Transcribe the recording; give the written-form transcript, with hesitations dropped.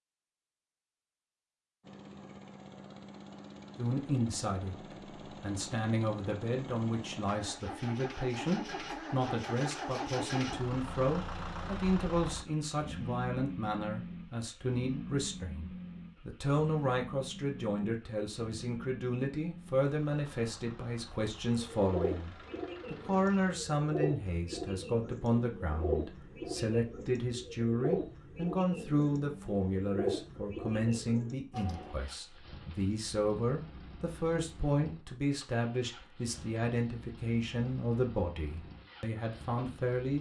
to an inside, and standing over the bed on which lies the fevered patient, not at rest but tossing to and fro at intervals in such violent manner as to need restraint. The tone of Ryecroft's rejoinder tells of his incredulity, further manifested by his questions following. The coroner, summoned in haste, has got upon the ground, selected his jury, and gone through the formularies for commencing the inquest. These over, the first point to be established is the identification of the body. They had found fairly